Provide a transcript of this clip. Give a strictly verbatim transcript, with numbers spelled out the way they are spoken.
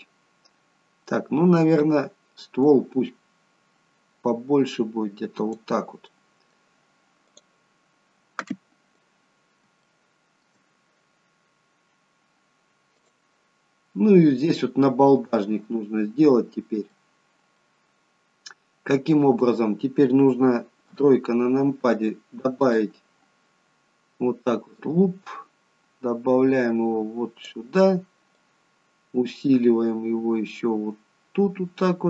Так, ну, наверное, ствол пусть побольше будет, где-то вот так вот. Ну и здесь вот набалдажник нужно сделать теперь. Каким образом? Теперь нужно тройка на нампаде добавить вот так вот луп. Добавляем его вот сюда. Усиливаем его еще вот тут вот так вот.